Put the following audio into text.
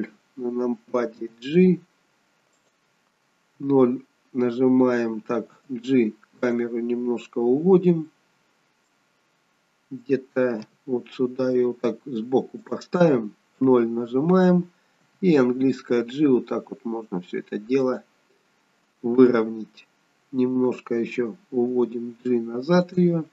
на нампаде G. 0 нажимаем так, G, камеру немножко уводим. Где-то вот сюда и вот так сбоку поставим. 0 нажимаем. И английское G, вот так вот можно все это дело выровнять. Немножко еще уводим G назад ее.